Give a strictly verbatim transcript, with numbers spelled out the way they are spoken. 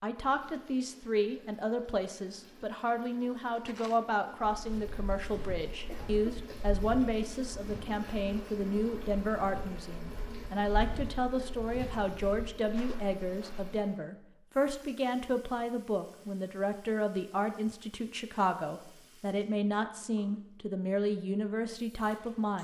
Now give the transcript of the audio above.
I talked at these three and other places, but hardly knew how to go about crossing the commercial bridge, used as one basis of the campaign for the new Denver Art Museum. And I like to tell the story of how George W. Eggers of Denver first began to apply the book when the director of the Art Institute Chicago, that it may not seem to the merely university type of mind